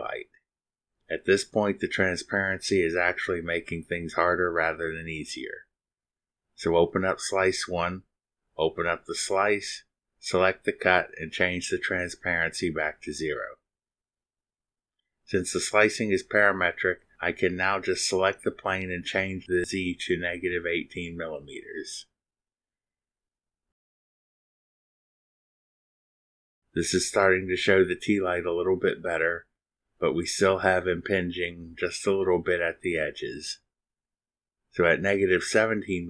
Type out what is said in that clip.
fight. At this point, the transparency is actually making things harder rather than easier. So open up slice 1, open up the slice, select the cut, and change the transparency back to 0. Since the slicing is parametric, I can now just select the plane and change the Z to -18 millimeters. This is starting to show the T-light a little bit better, but we still have impinging just a little bit at the edges. So at -17